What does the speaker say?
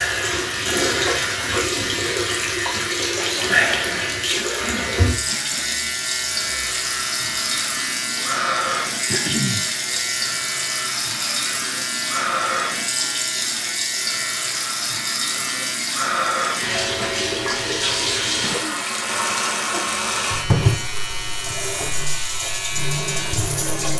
(no speech)